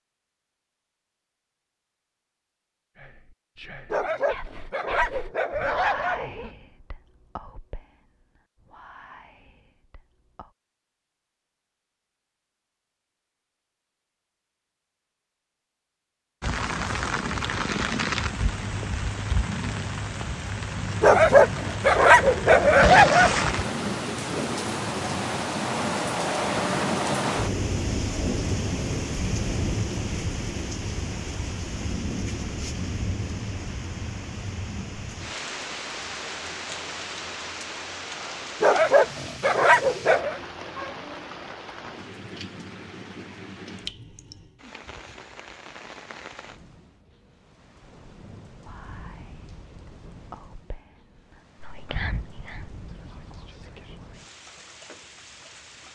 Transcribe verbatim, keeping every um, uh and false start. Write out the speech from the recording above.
(no speech)